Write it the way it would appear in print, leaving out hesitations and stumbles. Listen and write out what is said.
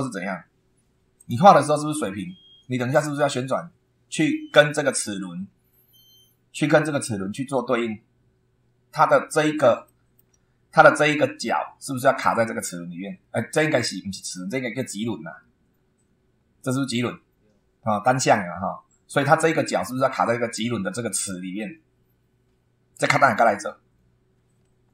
是怎样？你画的时候是不是水平？你等一下是不是要旋转去跟这个齿轮去做对应？它的这一个角是不是要卡在这个齿轮里面？这应该是不是齿轮，这应该叫棘轮啦。这是不是棘轮？单向的哈。所以它这一个角是不是要卡在这个棘轮的这个齿里面？这较等下再来做。